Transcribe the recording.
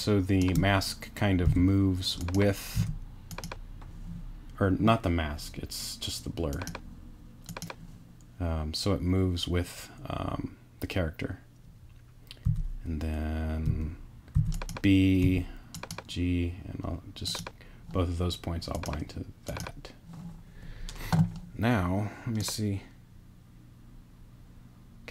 So the mask kind of moves with, or not the mask, it's just the blur. So it moves with the character. And then B, G, and I'll just, both of those points I'll bind to that. Now, let me see.